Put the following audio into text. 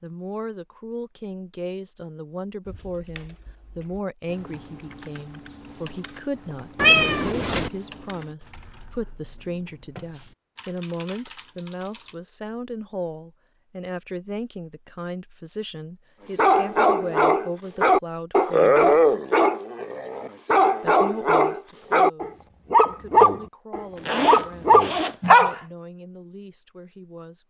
The more the cruel king gazed on the wonder before him, the more angry he became, for he could not, in the face of his promise, put the stranger to death. In a moment the mouse was sound and whole, and after thanking the kind physician, it scampered away over the ploughed field. Nothing was to close. He could only crawl along the ground, not knowing in the least where he was